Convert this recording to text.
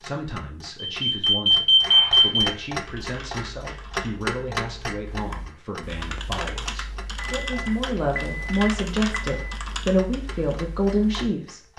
Sometimes a chief is wanted, but when a chief presents himself, he rarely has to wait long for a band of followers. What is more level, more suggestive, than a wheat field with golden sheaves?